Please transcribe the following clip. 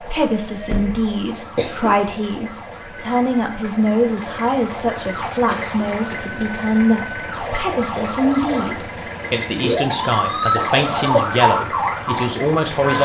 "Pegasus, indeed!" cried he, turning up his nose as high as such a flat nose could be turned up. "Pegasus, indeed!" Against the eastern sky, as a faint tinge of yellow, it was almost horizontal.